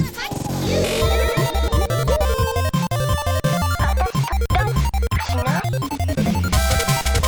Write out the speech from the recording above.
(no speech)